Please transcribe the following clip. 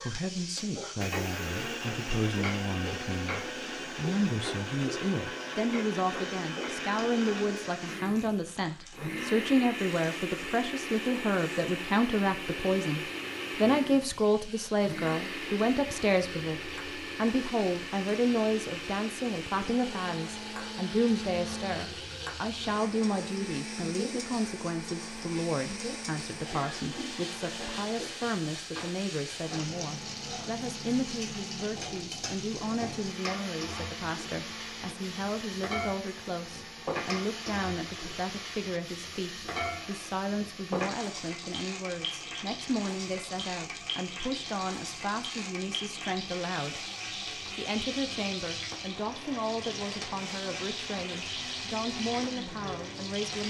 "For heaven's sake," cried Natalie, interposing in alarm between them. "Remember, sir, he is ill." Then he was off again, scouring the woods like a hound on the scent, searching everywhere for the precious little herb that would counteract the poison. Then I gave Scroll to the slave girl, who went upstairs with it, and behold, I heard a noise of dancing and clapping of hands, and doomsday astir. "I shall do my duty and leave the consequences to the Lord," answered the parson, with such pious firmness that the neighbours said no more. "Let us imitate his virtues and do honour to his memory," said the pastor, as he held his little daughter close and looked down at the pathetic figure at his feet. His silence was more eloquent than any words. Next morning they set out, and pushed on as fast as Eunice's strength allowed. She entered her chamber, and doffing all that was upon her of rich raiment, donned mourning apparel, and raised